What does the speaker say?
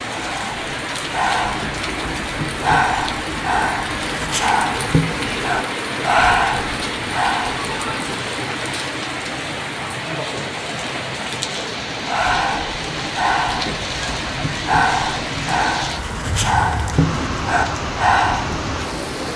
(no speech)